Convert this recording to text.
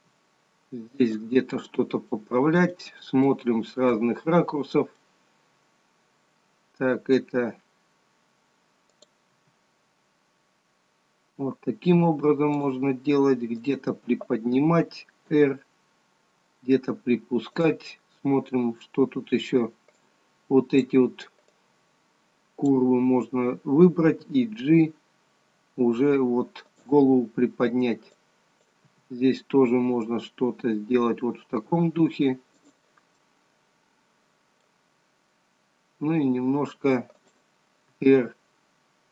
Здесь где-то что-то поправлять. Смотрим с разных ракурсов. Так, это вот таким образом можно делать. Где-то приподнимать R, где-то припускать. Смотрим, что тут еще. Вот эти вот курвы можно выбрать. И G уже вот голову приподнять. Здесь тоже можно что-то сделать вот в таком духе. Ну и немножко R